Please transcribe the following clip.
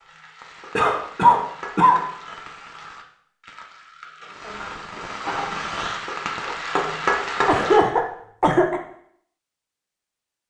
(no speech)